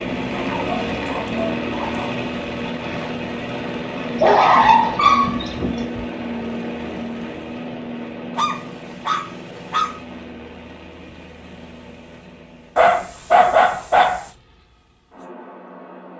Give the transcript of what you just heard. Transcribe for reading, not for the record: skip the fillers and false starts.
(no speech)